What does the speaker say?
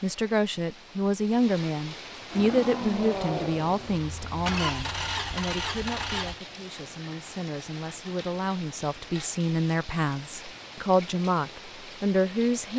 Mr. Groschut, who was a younger man, knew that it behooved him to be all things to all men, and that he could not be efficacious among sinners unless he would allow himself to be seen in their paths. He called Jermak, under whose